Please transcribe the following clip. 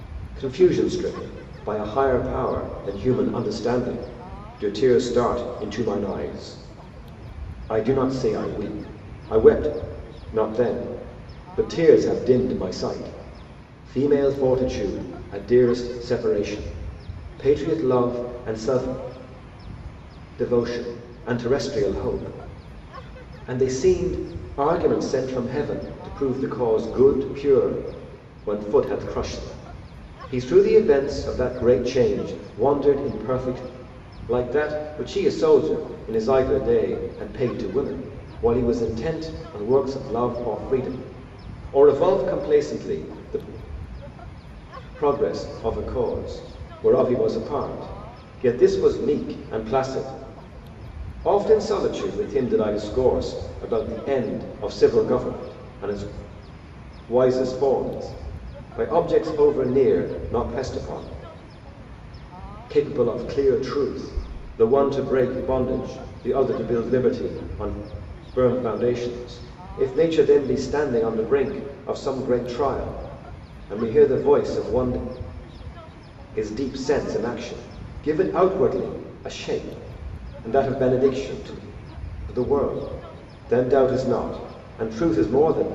Confusion-stricken by a higher power than human understanding, do tears start into mine eyes. I do not say I weep. I wept, not then, but tears have dimmed my sight. Female fortitude at dearest separation, patriot love and self-devotion, and terrestrial hope. And they seemed arguments sent from heaven to prove the cause good, pure, when foot hath crushed them. He through the events of that great change wandered in perfect, like that which he, a soldier, in his idler day had paid to women, while he was intent on works of love or freedom, or revolved complacently the progress of a cause, whereof he was a part. Yet this was meek and placid. Oft in solitude with him did I discourse about the end of civil government and its wisest forms, by objects over near not pressed upon, capable of clear truth, the one to break bondage, the other to build liberty on firm foundations. If nature then be standing on the brink of some great trial, and we hear the voice of one, his deep sense in action, give it outwardly a shape, and that of benediction to the world, then doubt is not, and truth is more than